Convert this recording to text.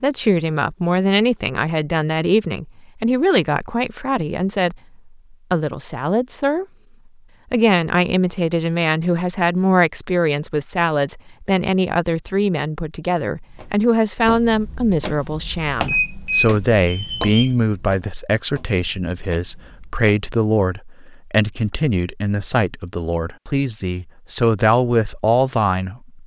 That cheered him up more than anything I had done that evening, and he really got quite fratty and said, "A little salad, sir?" Again, I imitated a man who has had more experience with salads than any other 3 men put together, and who has found them a miserable sham. So they, being moved by this exhortation of his, prayed to the Lord, and continued in the sight of the Lord. Please thee, so thou with all thine